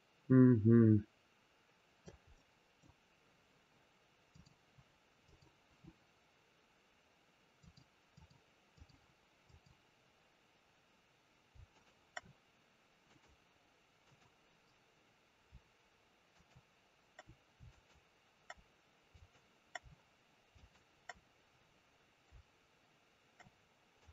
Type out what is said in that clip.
Mhm.